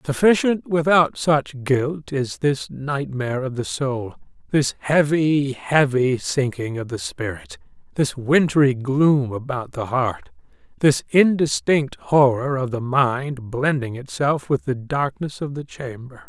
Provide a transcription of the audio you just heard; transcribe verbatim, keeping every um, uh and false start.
Sufficient without such guilt is this nightmare of the soul, this heavy, heavy sinking of the spirit, this wintry gloom about the heart, this indistinct horror of the mind blending itself with the darkness of the chamber.